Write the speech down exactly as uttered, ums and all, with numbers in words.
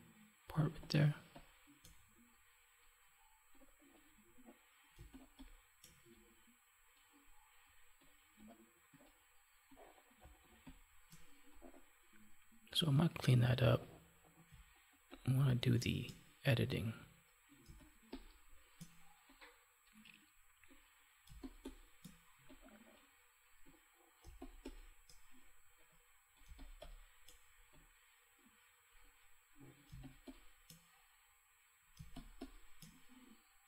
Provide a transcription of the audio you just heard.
part right there. So I'm gonna clean that up. I want to do the editing.